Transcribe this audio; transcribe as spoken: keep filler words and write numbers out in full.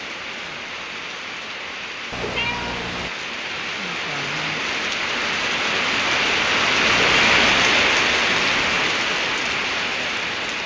(no speech)